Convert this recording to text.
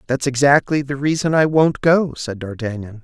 "That's exactly the reason I won't go," said D'Artagnan.